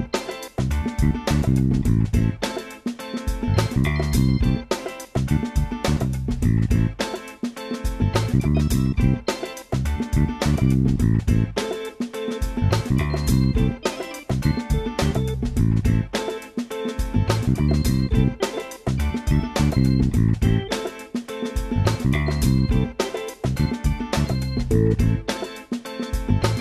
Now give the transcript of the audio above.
(no speech)